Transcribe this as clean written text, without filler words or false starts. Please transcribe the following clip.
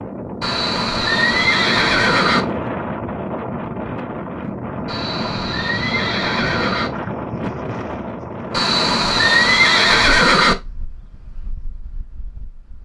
(no speech)